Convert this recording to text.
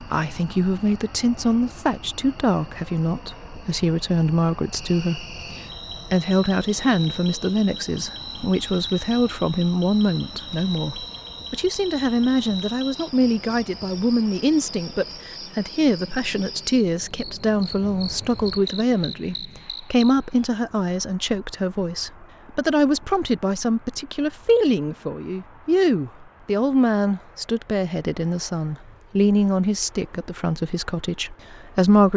I think you have made the tints on the thatch too dark, have you not? As he returned Margaret's to her, and held out his hand for Mr. Lennox's, which was withheld from him 1 moment, no more. But you seem to have imagined that I was not merely guided by womanly instinct, but... And here the passionate tears, kept down for long, struggled with vehemently, came up into her eyes and choked her voice. But that I was prompted by some particular feeling for you. You! The old man stood bareheaded in the sun, leaning on his stick at the front of his cottage, as Margaret